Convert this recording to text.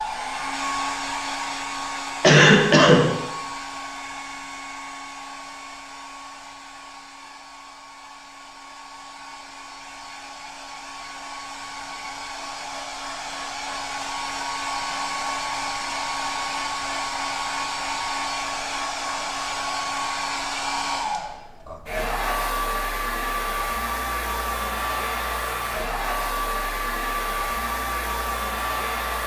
(no speech)